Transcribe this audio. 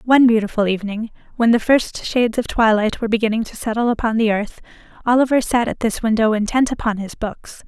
One beautiful evening, when the first shades of twilight were beginning to settle upon the earth, Oliver sat at this window intent upon his books.